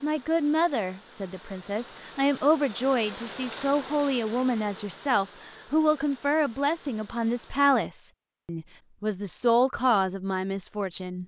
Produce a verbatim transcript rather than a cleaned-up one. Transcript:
"My good mother," said the princess, "I am overjoyed to see so holy a woman as yourself, who will confer a blessing upon this palace." "Was the sole cause of my misfortune.